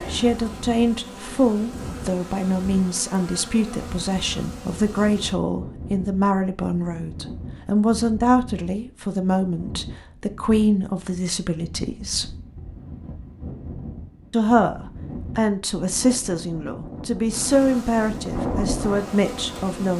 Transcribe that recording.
She had obtained full, though by no means undisputed, possession of the Great Hall in the Marylebone Road, and was undoubtedly, for the moment, the Queen of the Disabilities. To her, and to her sisters-in-law, to be so imperative as to admit of no